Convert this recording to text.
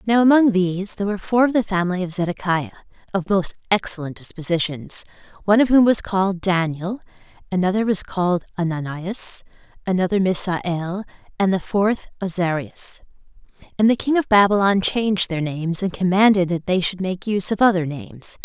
Now among these there were 4 of the family of Zedekiah, of most excellent dispositions, one of whom was called Daniel, another was called Ananias, another Misael, and the 4th Azarias. And the king of Babylon changed their names and commanded that they should make use of other names.